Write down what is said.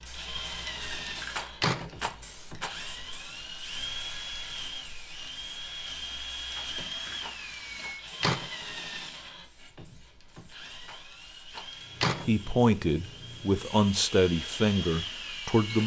He pointed with unsteady finger toward the